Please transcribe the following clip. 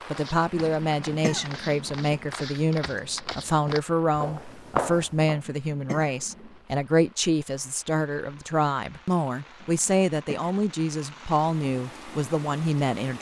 But the popular imagination craves a maker for the universe, a founder for Rome, a first man for the human race, and a great chief as the starter of the tribe. More, we say that the only Jesus Paul knew was the one he met in a